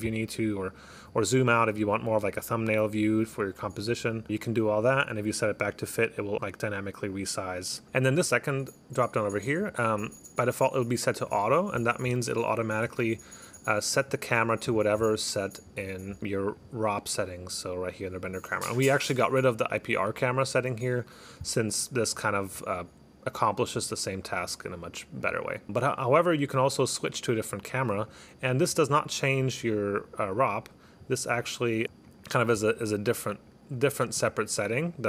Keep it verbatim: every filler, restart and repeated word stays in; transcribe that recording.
if you need to, or or zoom out if you want more of like a thumbnail view for your composition. You can do all that, and if you set it back to fit, it will like dynamically resize. And then the second drop down over here, um, by default it will be set to auto, and that means it'll automatically Uh, set the camera to whatever is set in your R O P settings, so right here in the render camera. And we actually got rid of the I P R camera setting here, since this kind of uh, accomplishes the same task in a much better way. But however, you can also switch to a different camera, and this does not change your uh, R O P. This actually kind of is a, is a different different separate setting that